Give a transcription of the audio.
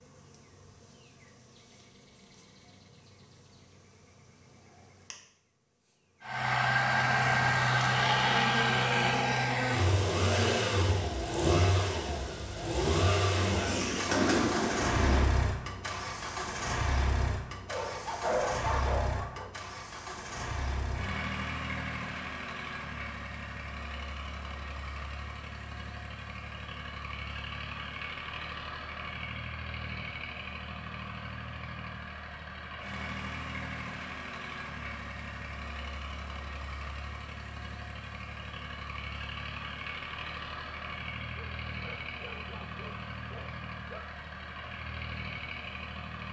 (no speech)